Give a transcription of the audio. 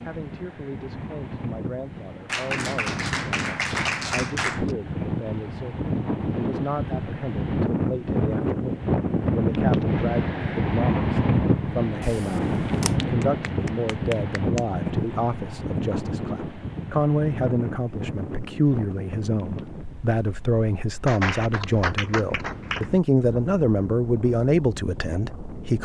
Having tearfully disclaimed to my grandfather all knowledge of I disappeared from the family circle. It was not apprehended until late in the afternoon, when the captain dragged me ignominiously from the haymow, conducted me more dead than alive to the office of Justice Clapp. Conway had an accomplishment peculiarly his own, that of throwing his thumbs out of joint at will. Thinking that another member would be unable to attend,